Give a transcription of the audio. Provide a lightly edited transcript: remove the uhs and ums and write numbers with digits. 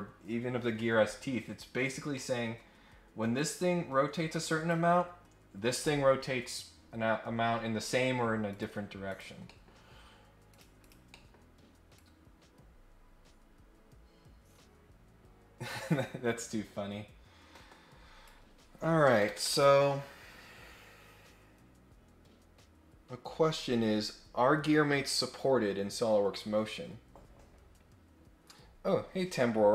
even if the gear has teeth, it's basically saying when this thing rotates a certain amount, this thing rotates an amount in the same or in a different direction. That's too funny. All right, so the question is, are gear mates supported in SOLIDWORKS Motion? Oh, hey Tembror.